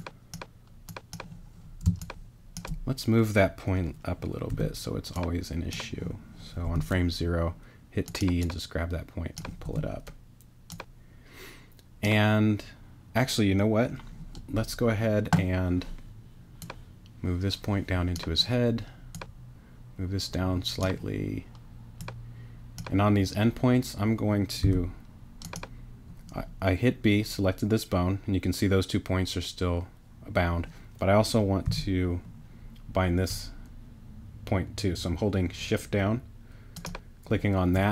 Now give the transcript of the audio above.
Let's move that point up a little bit so it's always an issue. So on frame 0, hit T and just grab that point and pull it up. And actually, you know what? Let's go ahead and move this point down into his head. Move this down slightly. And on these endpoints, I'm going to, I hit B, selected this bone, and you can see those 2 points are still bound. But I also want to bind this point too. So I'm holding Shift down, clicking on that.